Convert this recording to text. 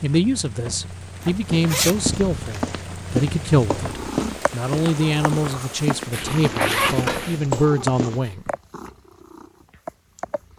In the use of this, he became so skillful that he could kill with it, not only the animals of the chase for the table, but even birds on the wing.